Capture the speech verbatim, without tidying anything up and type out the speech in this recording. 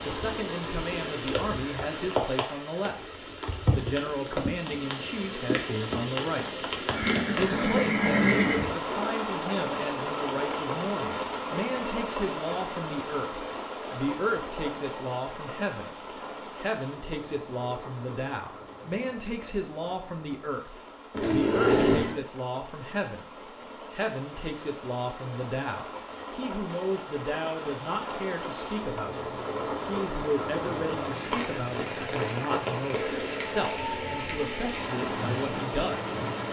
The second-in-command of the Army has his place on the left. The General Commanding-in-Chief has his on the right. His place, that is, is assigned to him as in the rites of mourning. Man takes his law from the earth. The earth takes its law from heaven. Heaven takes its law from the Tao. Man takes his law from the earth. The earth takes its law from heaven. Heaven takes its law from the Tao. He who knows the Tao does not care to speak about it. He who is ever ready to speak about it does not know it. Self, and to effect this by what he does.